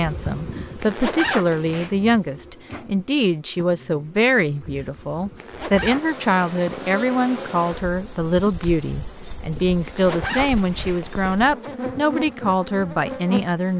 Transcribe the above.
handsome, but particularly the youngest. Indeed, she was so very beautiful that in her childhood everyone called her the Little Beauty, and being still the same when she was grown up, nobody called her by any other name.